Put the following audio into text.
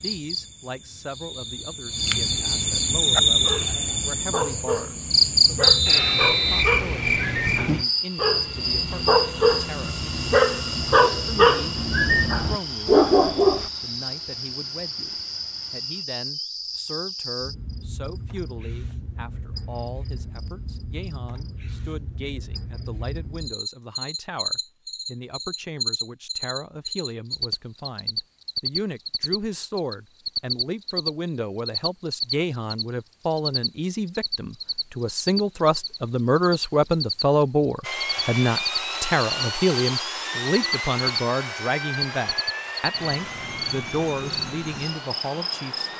These, like several of the others he had passed at lower levels, were heavily barred, so that there was no possibility of obtaining ingress to the apartment of Terra. As for me, the throne room opened the night that he would wed you. Had he, then, served her so futilely after all his efforts? Gahan stood gazing at the lighted windows of the high tower, in the upper chambers of which Terra of Helium was confined. The eunuch drew his sword and leaped for the window, where the helpless Gahan would have fallen an easy victim to a single thrust of the murderous weapon the fellow bore, had not Terra of Helium leaped upon her guard, dragging him back. At length, the doors leading into the Hall of Chiefs